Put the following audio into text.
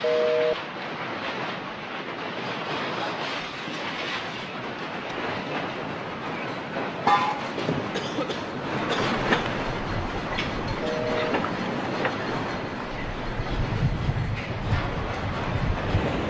(no speech)